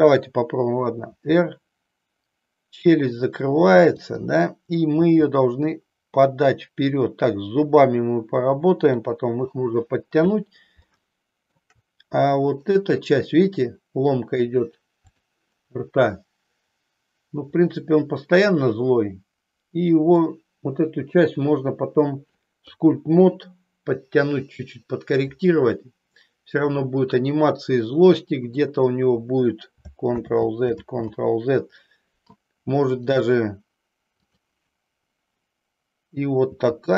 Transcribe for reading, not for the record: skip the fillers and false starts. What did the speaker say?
Давайте попробуем. Ладно. R. Челюсть закрывается, да, и мы ее должны подать вперед. Так, с зубами мы поработаем, потом их можно подтянуть. А вот эта часть, видите, ломка идет рта. Ну, в принципе, он постоянно злой. И его, вот эту часть можно потом Sculpt Mode подтянуть, чуть-чуть подкорректировать. Все равно будет анимации злости. Где-то у него будет Ctrl-Z, Ctrl-Z. Может даже и вот такая.